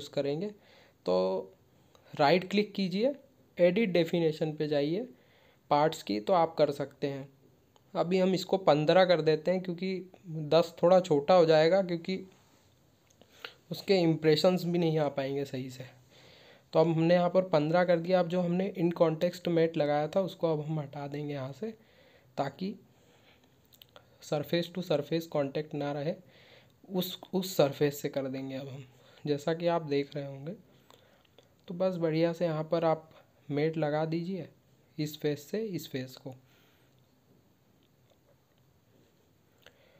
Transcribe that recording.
Use करेंगे। तो right click कीजिए, एडिट डेफिनेशन पे जाइए पार्ट्स की, तो आप कर सकते हैं। अभी हम इसको 15 कर देते हैं क्योंकि 10 थोड़ा छोटा हो जाएगा, क्योंकि उसके इम्प्रेशंस भी नहीं आ पाएंगे सही से। तो अब हमने यहाँ पर 15 कर दिया। अब जो हमने इन कॉन्टेक्स्ट मेट लगाया था उसको अब हम हटा देंगे यहाँ से, ताकि सरफेस टू सरफेस कांटेक्ट ना रहे, उस सरफेस से कर देंगे अब हम, जैसा कि आप देख रहे होंगे। तो बस बढ़िया से यहाँ पर आप मेट लगा दीजिए इस फेस से इस फेस को।